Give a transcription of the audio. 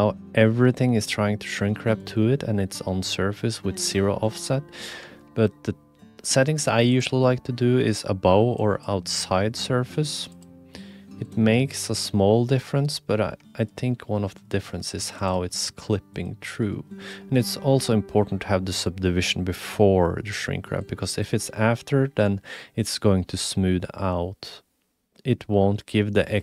Now everything is trying to shrink wrap to it, and it's on surface with 0 offset. But the settings I usually like to do is above or outside surface. It makes a small difference, but I think one of the differences is how it's clipping through. And it's also important to have the subdivision before the shrink wrap, because if it's after, then it's going to smooth out. It won't give the